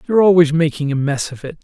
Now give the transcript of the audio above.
You're always making a mess of it.